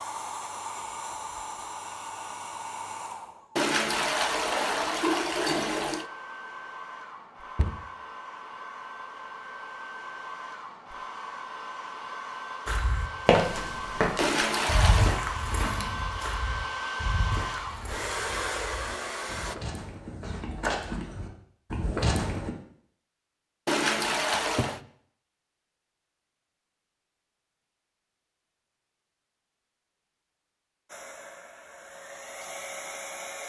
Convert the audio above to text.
(no speech)